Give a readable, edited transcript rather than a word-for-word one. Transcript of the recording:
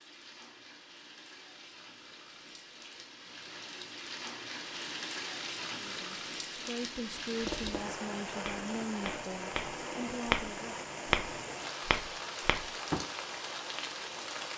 Scrape and screw to last motor have no need for and